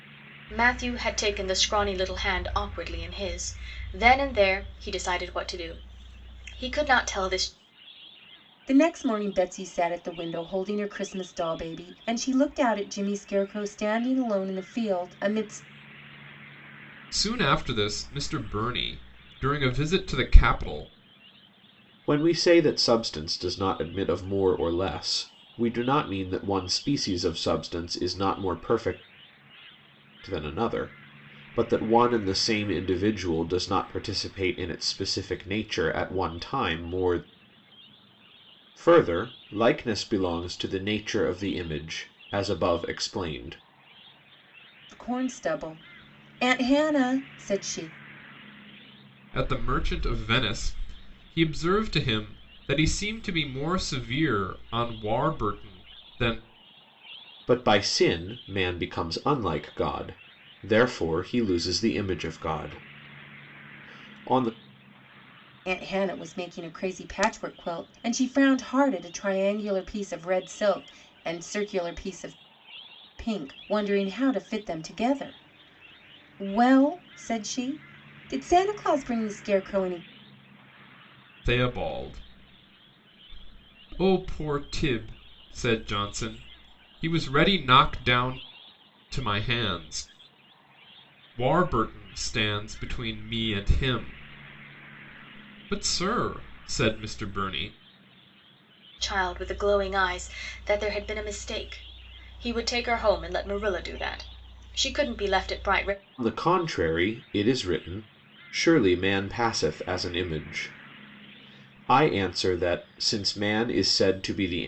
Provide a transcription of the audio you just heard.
Matthew had taken the scrawny little hand awkwardly in his. Then and there he decided what to do. He could not tell this. The next morning Betsy sat at the window holding her Christmas doll baby, and she looked out at Jimmy Scarecrow standing alone in the field amidst. Soon after this, Mr. Burney, during a visit to the capital. When we say that substance does not admit of more or less, we do not mean that one species of substance is not more perfect than another, but that one and the same individual does not participate in its specific nature at one time more. Further, likeness belongs to the nature of the image, as above explained. The corn stubble. "Aunt Hannah," said she. At the Merchant of Venice, he observed to him that he seemed to be more severe on Warburton than. But by sin man becomes unlike God. Therefore he loses the image of God. On the Aunt Hannah was making a crazy patchwork quilt, and she frowned hard at a triangular piece of red silk and circular piece of pink, wondering how to fit them together. "Well," said she, "did Santa Claus bring the Scarecrow any?" Theobald. "Oh, poor Tib," said Johnson. "He was ready knocked down to my hands. Warburton stands between me and him." "But, sir," said Mr. Burney, child with the glowing eyes, that there had been a mistake. He would take her home and let Marilla do that. She couldn't be left at Bright River. On the contrary, it is written, "Surely man passeth as an image." I answer that, since man is said to be the